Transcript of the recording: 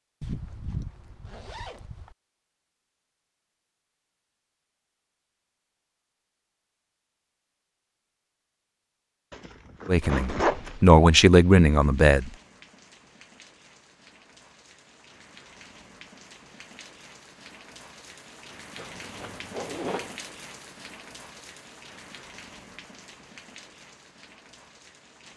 Awakening, nor when she lay grinning on the bed.